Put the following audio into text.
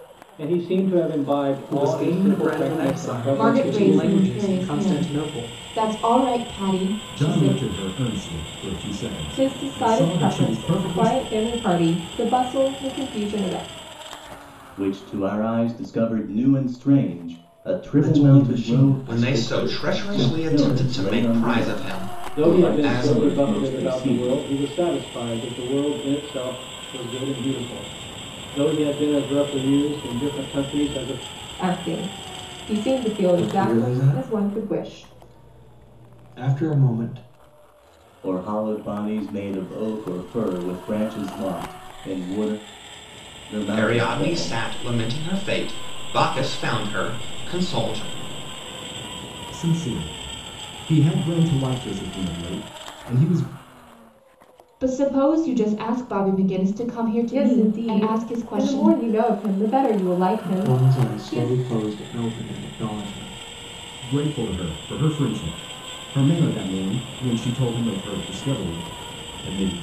and he seemed to have imbibed all the simple techniques of Margaret languages in Constantinople. That's all right, Patty. John looked at her earnestly for a few seconds. His decided preference, a quiet family party, the bustle and confusion of it. Which to our eyes discovered new and strange, a triple-mounted road. When they so treacherously attempted to make prize of him. Though he had been so buffeted about the world, he was satisfied that the world in itself was good and beautiful. Though he had been as roughly used in different countries as a... Acting. He seemed to feel exactly as one could wish. After a moment. Or hollowed bodies made of oak or fir with branches locked in wood. Ariadne sat lamenting her fate. Bacchus found her, consoled her. Sincere. He had grown to like Josephine late, and he was... But suppose you just ask Bobby McGinnis to come here to me and ask his question. And the more you know of him, the better you will like him. Ron's eyes slowly closed and opened in acknowledgement. Grateful to her for her friendship. Her manner that morning, when she told him of her discovery, admitted